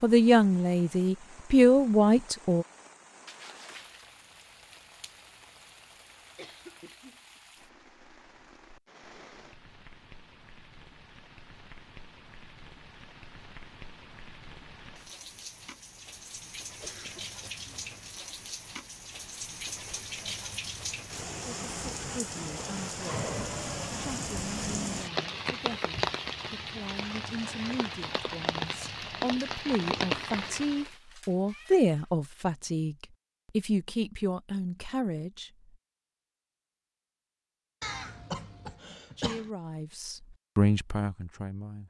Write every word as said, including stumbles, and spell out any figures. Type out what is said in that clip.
For the young lady, pure white or intermediate ones on the plea of fatigue or fear of fatigue. If you keep your own carriage, she arrives. Grange Park and try mine.